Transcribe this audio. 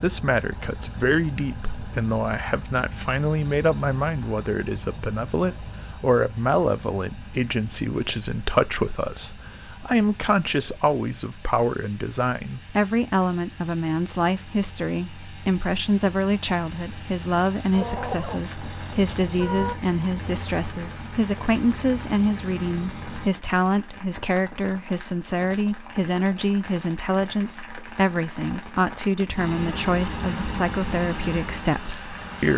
This matter cuts very deep, and though I have not finally made up my mind whether it is a benevolent or a malevolent agency which is in touch with us, I am conscious always of power and design. Every element of a man's life history, impressions of early childhood, his love and his successes, his diseases and his distresses, his acquaintances and his reading, his talent, his character, his sincerity, his energy, his intelligence, everything ought to determine the choice of the psychotherapeutic steps. Here